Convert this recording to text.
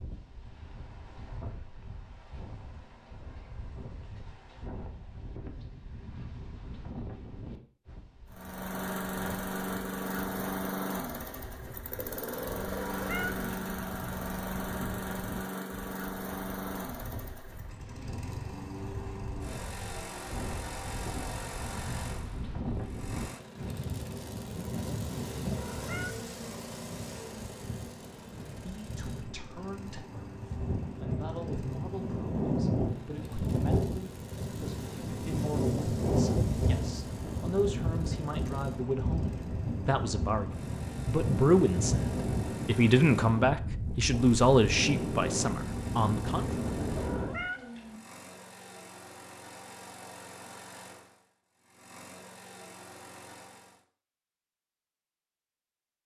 He might drive the wood home. That was a bargain. But Bruin said, if he didn't come back, he should lose all his sheep by summer. On the contrary.